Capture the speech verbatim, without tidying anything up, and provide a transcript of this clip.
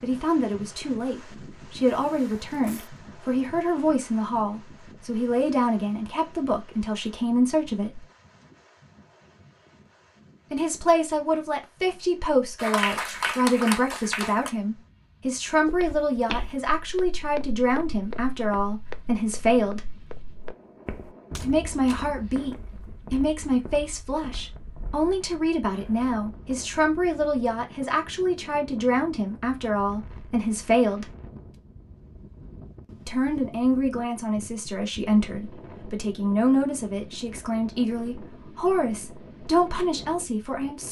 but he found that it was too late. She had already returned, for he heard her voice in the hall, so he lay down again and kept the book until she came in search of it. In his place, I would have let fifty posts go out, rather than breakfast without him. His trumpery little yacht has actually tried to drown him, after all, and has failed. It makes my heart beat. It makes my face flush. Only to read about it now. His trumpery little yacht has actually tried to drown him, after all, and has failed. He turned an angry glance on his sister as she entered, but taking no notice of it, she exclaimed eagerly, "Horace, don't punish Elsie, for I am so